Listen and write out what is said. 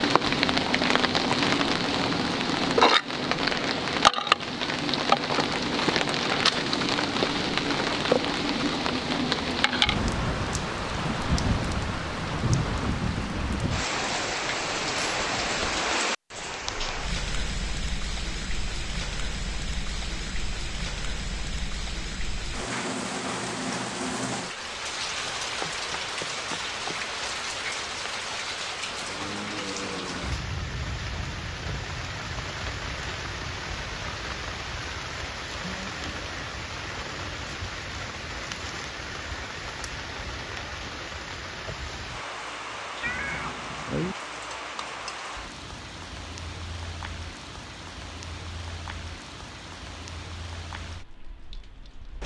(no speech)